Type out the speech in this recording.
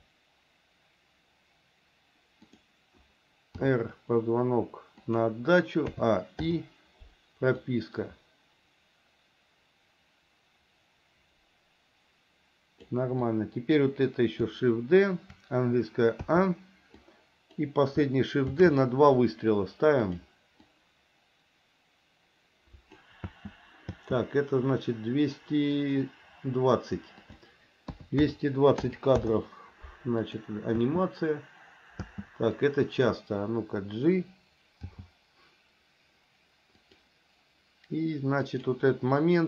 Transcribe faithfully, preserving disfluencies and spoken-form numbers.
Р про звонок на отдачу, А и прописка. Нормально. Теперь вот это еще Shift D, английское А. И последний Shift D на два выстрела ставим. Так, это значит двести двадцать. двести двадцать кадров, значит, анимация. Так, это часто. А ну-ка, G. И, значит, вот этот момент.